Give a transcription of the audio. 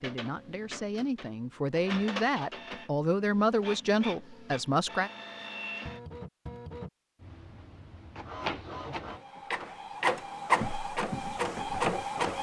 They did not dare say anything, for they knew that, although their mother was gentle as muskrat,